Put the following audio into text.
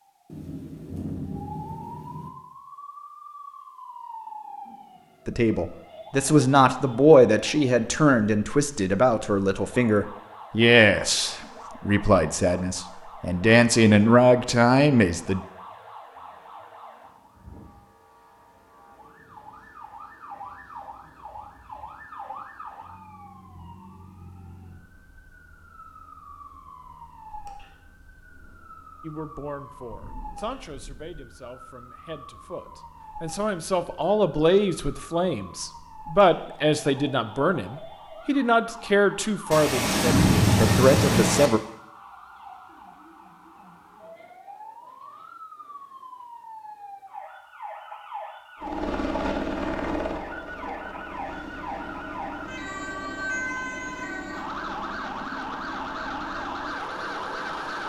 The table. This was not the boy that she had turned and twisted about her little finger. "Yes," replied Sadness, "and dancing in ragtime is the..." You were born for. Sancho surveyed himself from head to foot, and saw himself all ablaze with flames. But, as they did not burn him, he did not care 2 farthings that the threat of the sever...